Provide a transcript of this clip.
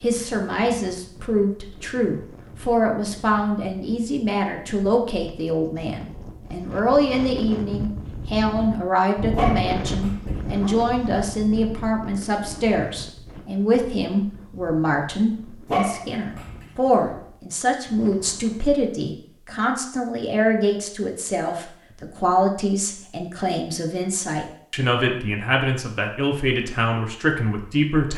His surmises proved true, for it was found an easy matter to locate the old man. And early in the evening, Helen arrived at the mansion and joined us in the apartments upstairs, and with him were Martin and Skinner. For in such moods, stupidity constantly arrogates to itself the qualities and claims of insight. Of it, the inhabitants of that ill-fated town were stricken with deeper